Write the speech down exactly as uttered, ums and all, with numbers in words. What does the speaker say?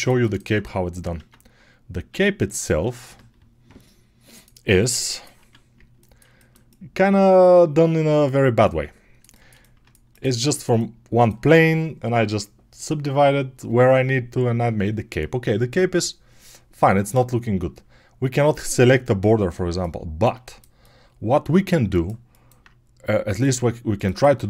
show you the cape, how it's done. The cape itself is kind of done in a very bad way. It's just from one plane, and I just subdivided where I need to, and I made the cape. Okay, the cape is fine, it's not looking good. We cannot select a border, for example, but what we can do, uh, at least what we can try to